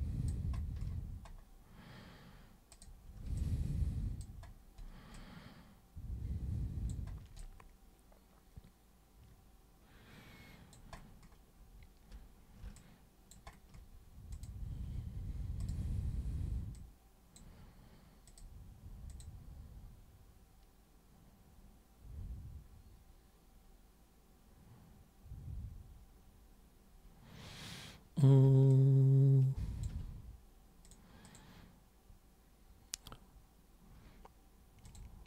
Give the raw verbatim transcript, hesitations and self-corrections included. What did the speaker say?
음...